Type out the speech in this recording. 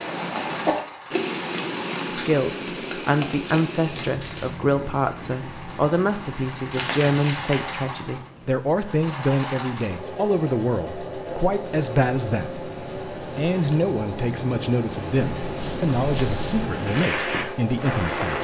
Guild, and The Ancestress of Grillparzer are the masterpieces of German fake tragedy. There are things done every day, all over the world, quite as bad as that. And no one takes much notice of them. The knowledge of a secret will make in the intimacy.